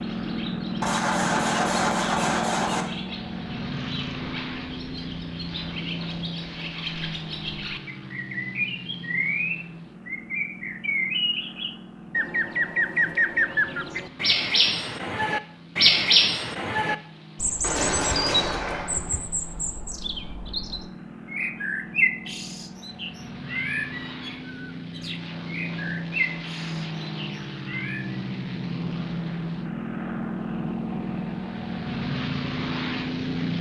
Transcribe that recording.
(no speech)